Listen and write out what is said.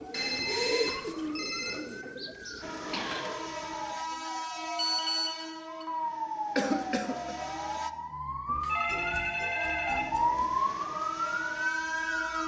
(no speech)